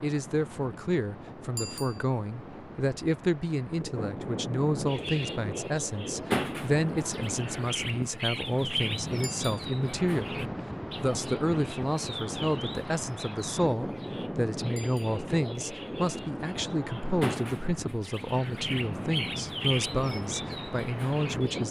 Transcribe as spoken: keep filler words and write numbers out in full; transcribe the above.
It is therefore clear from the foregoing that if there be an intellect which knows all things by its essence, then its essence must needs have all things in itself immaterial. Thus the early philosophers held that the essence of the soul, that it may know all things, must be actually composed of the principles of all material things, those bodies, by a knowledge which is